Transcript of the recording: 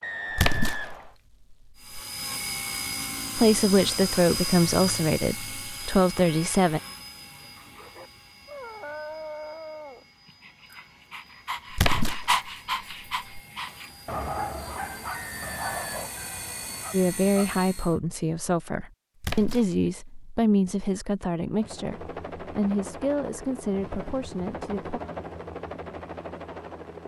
place of which the throat becomes ulcerated. 1237. With a very high potency of sulfur in disease by means of his cathartic mixture, and his skill is considered proportionate to the